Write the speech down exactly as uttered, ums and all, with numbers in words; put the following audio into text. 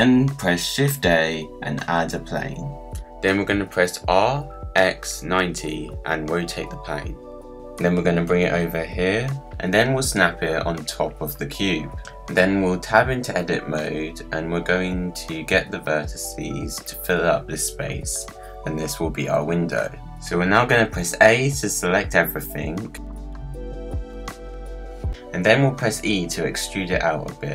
Then press Shift A and add a plane. Then we're going to press R X ninety and rotate the plane. Then we're going to bring it over here, and then we'll snap it on top of the cube. Then we'll tab into edit mode, and we're going to get the vertices to fill up this space, and this will be our window. So we're now going to press A to select everything, and then we'll press E to extrude it out a bit.